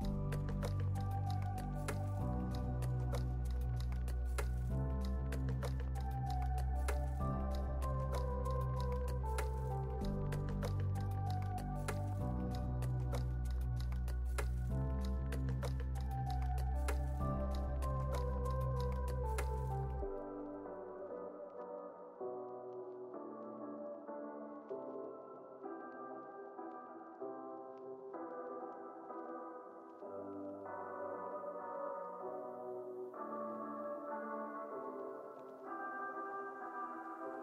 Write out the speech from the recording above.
(no speech)